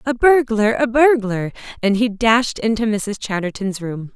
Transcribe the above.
"A burglar! A burglar!" and he dashed into Mrs. Chatterton's room.